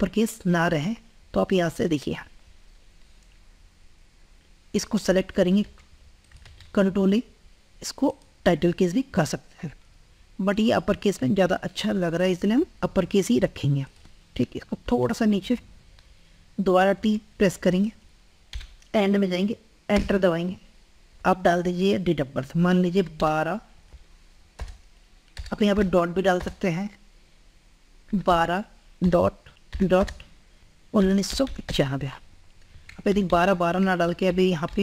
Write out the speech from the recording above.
Upper case ना रहे तो आप यहाँ से देखिए इसको सेलेक्ट करेंगे कंट्रोल, इसको टाइटल केस भी कर सकते हैं, बट ये अपर केस में ज़्यादा अच्छा लग रहा है इसलिए हम अपर केस ही रखेंगे। ठीक है, इसको थोड़ा सा नीचे दोबारा टी प्रेस करेंगे, एंड में जाएंगे, एंटर दबाएंगे, आप डाल दीजिए डेट ऑफ बर्थ, मान लीजिए 12, आप यहाँ पर डॉट भी डाल सकते हैं, 12.1995। आप यदि 12 ना डाल के अभी यहाँ पे